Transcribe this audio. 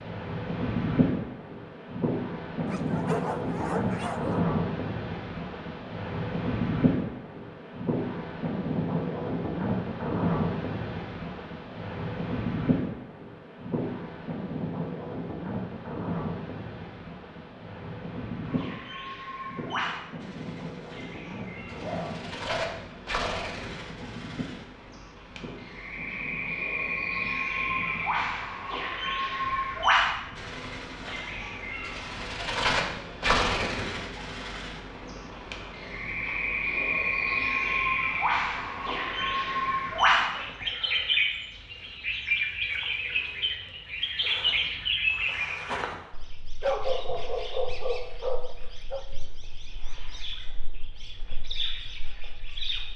(no speech)